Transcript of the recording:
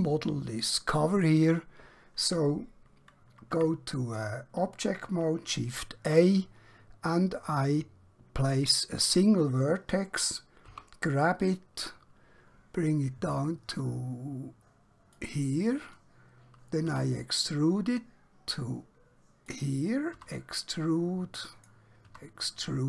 model this cover here. So go to object mode, Shift A, and I place a single vertex, grab it, bring it down to here, then I extrude it to here, extrude,